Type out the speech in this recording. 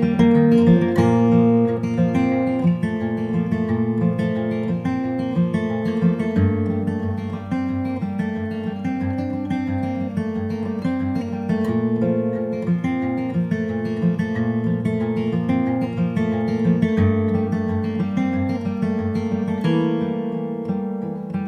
(no speech)